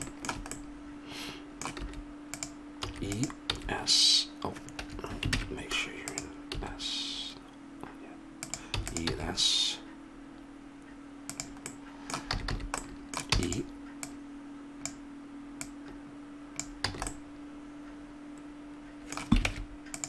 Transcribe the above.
ES. Oh, make sure you're in S. ES. E.